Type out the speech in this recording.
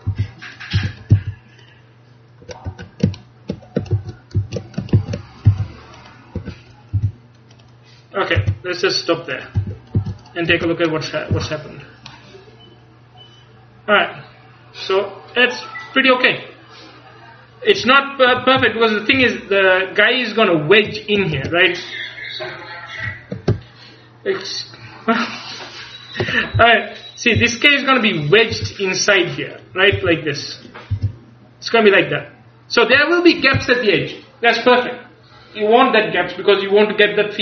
Okay, let's just stop there and take a look at what's happened. Alright, so it's pretty okay. It's not perfect because the thing is the guy is going to wedge in here, right? Alright, see, this guy is going to be wedged inside here, right? Like this. It's going to be like that. So there will be gaps at the edge. That's perfect. You want that gaps because you want to get that